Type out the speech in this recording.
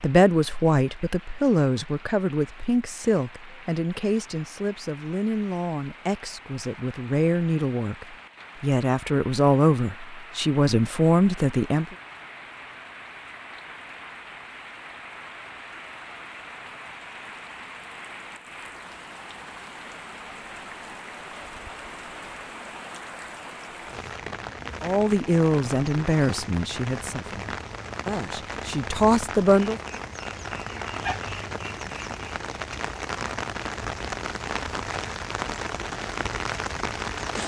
The bed was white, but the pillows were covered with pink silk and encased in slips of linen lawn exquisite with rare needlework. Yet after it was all over, she was informed that the emperor... all the ills and embarrassments she had suffered. But she tossed the bundle